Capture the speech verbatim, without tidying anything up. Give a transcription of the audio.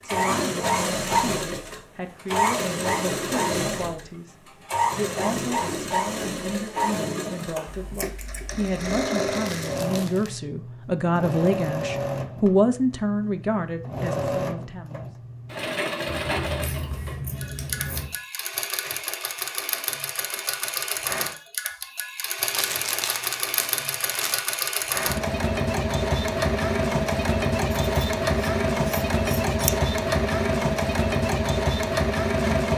had created and developed certain qualities. He was also a strong and independent and brought good luck. He had much in common with Ningirsu, a god of Lagash, who was in turn regarded as a friend of Tammuz.